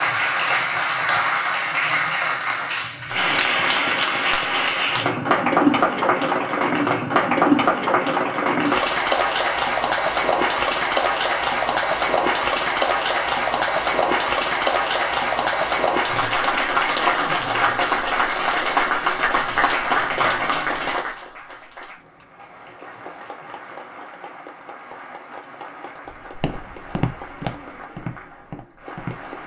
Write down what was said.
(no speech)